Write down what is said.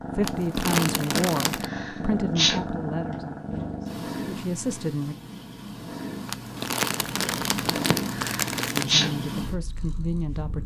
50 pounds in war, printed in capital letters on the walls, which he assisted in examining at the first convenient opportunity.